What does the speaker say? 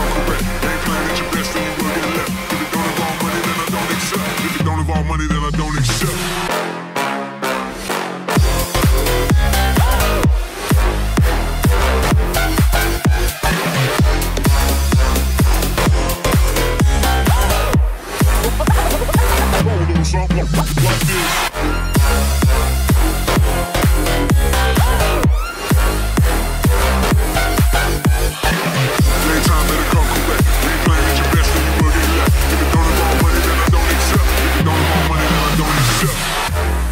correct. Ain't playing at your best when you working left. If it don't involve money, then I don't accept. If it don't involve money, then I don't accept. Like this.